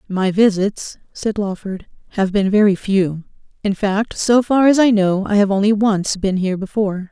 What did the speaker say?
"My visits," said Lawford, "have been very few. In fact, so far as I know, I have only once been here before."